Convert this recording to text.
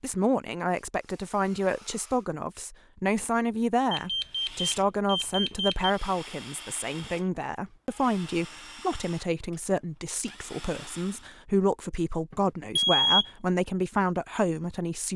This morning I expected to find you at Chistoganov's. No sign of you there. Chistoganov sent to the Perepalkins, the same thing there. To find you, not imitating certain deceitful persons who look for people God knows where, when they can be found at home at any